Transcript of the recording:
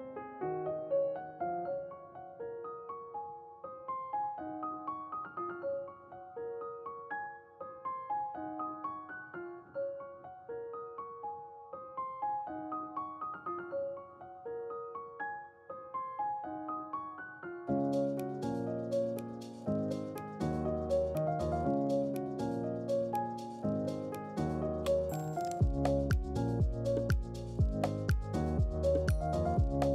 (no speech)